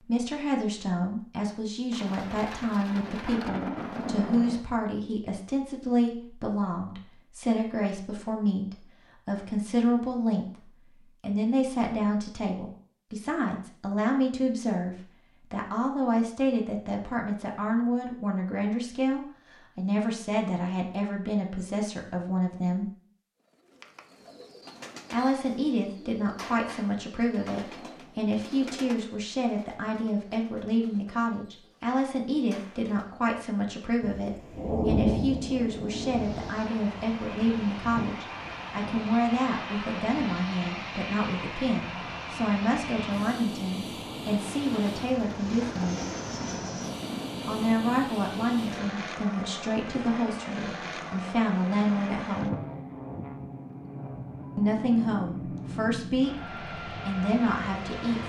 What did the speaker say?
Mr. Heatherstone, as was usual at that time with the people to whose party he ostensibly belonged, said a grace before meat, of considerable length, and then they sat down to table. Besides, allow me to observe that although I stated that the apartments at Arnwood were on a grander scale, I never said that I had ever been a possessor of one of them. Alice and Edith did not quite so much approve of it, and a few tears were shed at the idea of Edward leaving the cottage. Alice and Edith did not quite so much approve of it, and a few tears were shed at the idea of Edward leaving the cottage. I can wear that with a gun in my hand, but not with a pen, so I must go to Lymington and see what a tailor can do for me. On their arrival at Lymington, they went straight to the hostelry and found the landlord at home. Nothing home. First beat, and then not have to eat